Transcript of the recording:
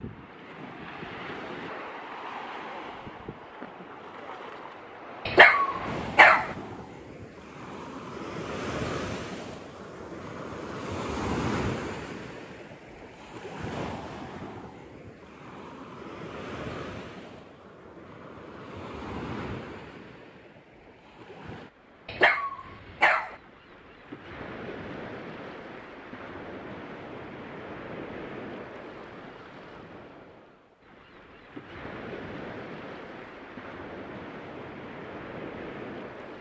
(no speech)